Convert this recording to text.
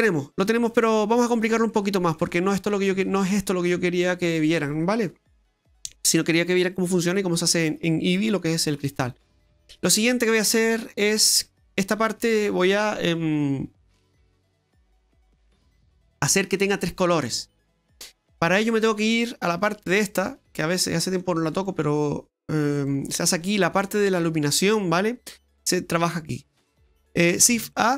Lo tenemos, pero vamos a complicarlo un poquito más, porque no es esto lo que yo quería que vieran, ¿vale? Sino quería que vieran cómo funciona y cómo se hace en Eevee lo que es el cristal. Lo siguiente que voy a hacer es esta parte, voy a hacer que tenga 3 colores. Para ello me tengo que ir a la parte de esta, que a veces hace tiempo no la toco, pero se hace aquí la parte de la iluminación, ¿vale? Se trabaja aquí. Shift A